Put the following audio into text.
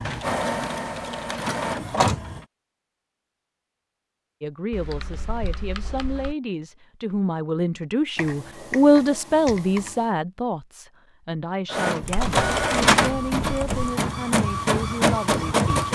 The agreeable society of some ladies, to whom I will introduce you, will dispel these sad thoughts, and I shall again returning cheerfulness animate those lovely features.